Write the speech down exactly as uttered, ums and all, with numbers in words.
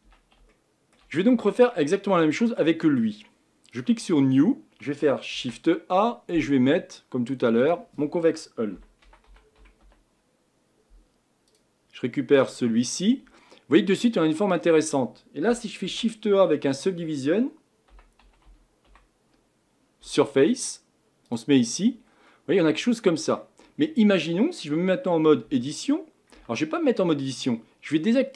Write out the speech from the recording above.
Je vais donc refaire exactement la même chose avec lui. Je clique sur New, je vais faire Shift A et je vais mettre, comme tout à l'heure, mon convex hull. Je récupère celui-ci. Vous voyez que de suite, on a une forme intéressante. Et là, si je fais Shift A avec un Subdivision, Surface, on se met ici. Vous voyez, on a quelque chose comme ça. Mais imaginons, si je me mets maintenant en mode édition, alors je ne vais pas me mettre en mode édition, je vais désactiver